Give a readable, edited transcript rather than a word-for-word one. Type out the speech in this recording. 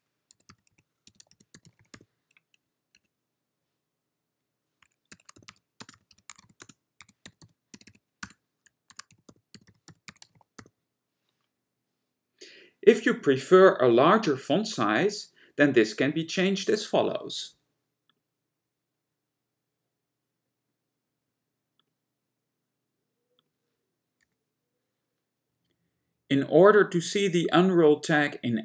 If you prefer a larger font size, then this can be changed as follows. In order to see the Unroll tag in